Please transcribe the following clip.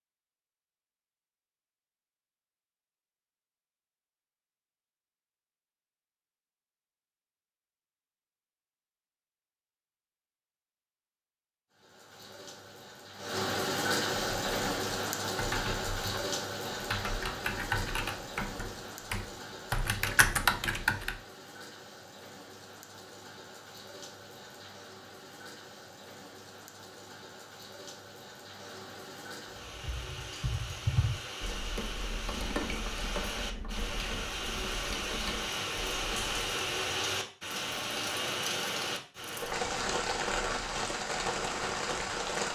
(no speech)